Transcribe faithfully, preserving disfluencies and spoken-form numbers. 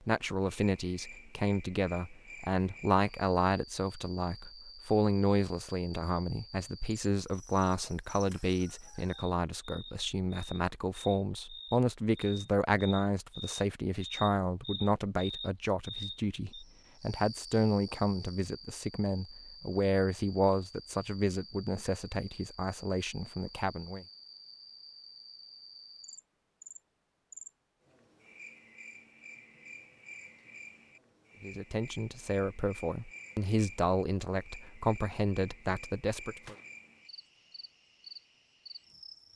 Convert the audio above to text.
natural affinities came together, and like allied itself to like, falling noiselessly into harmony, as the pieces of glass and coloured beads in a kaleidoscope assume mathematical forms. Honest Vickers, though agonised for the safety of his child, would not abate a jot of his duty, and had sternly come to visit the sick men, aware as he was that such a visit would necessitate his isolation from the cabin where his attention to Sarah Purfoy, and his dull intellect comprehended that the desperate